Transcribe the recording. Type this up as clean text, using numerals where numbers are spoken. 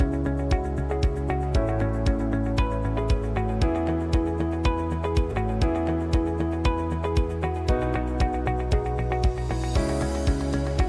(no speech)